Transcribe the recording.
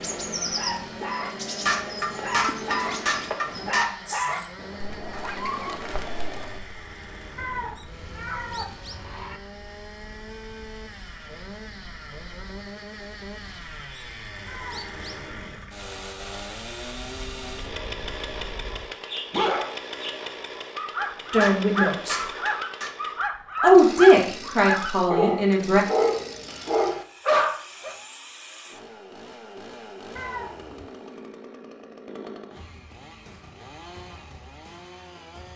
Don't. Oh, Dick! cried Polly in a breath.